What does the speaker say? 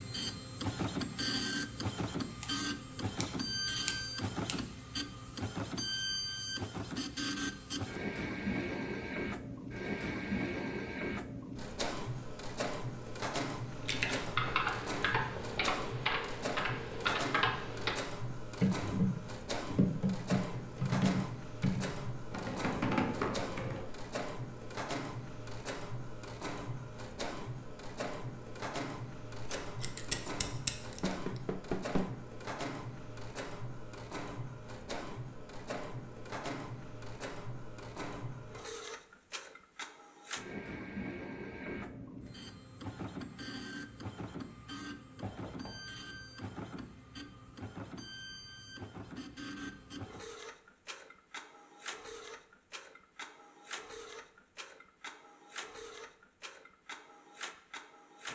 (no speech)